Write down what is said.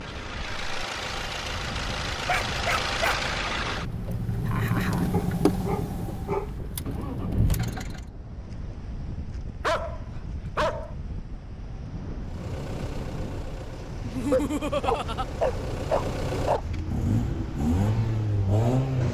(no speech)